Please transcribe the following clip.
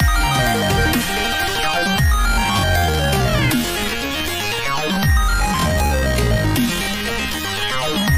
(no speech)